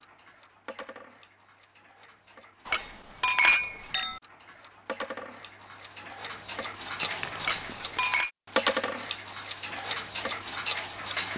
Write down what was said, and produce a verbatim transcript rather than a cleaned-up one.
(no speech)